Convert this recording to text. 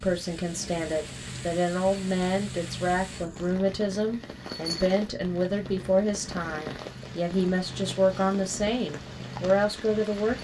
person can stand it, that an old man that's racked with rheumatism and bent and withered before his time, yet he must just work on the same, or else go to the work